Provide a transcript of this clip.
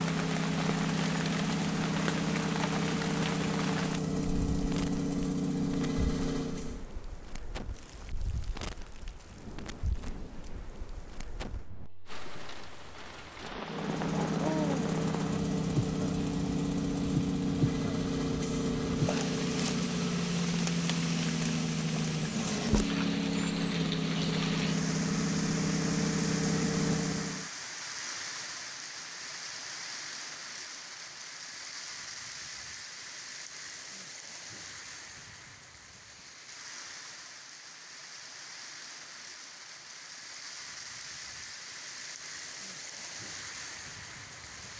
(no speech)